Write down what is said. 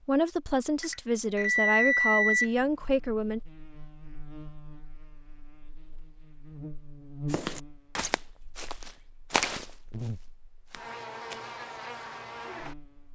One of the pleasantest visitors that I recall was a young Quaker woman.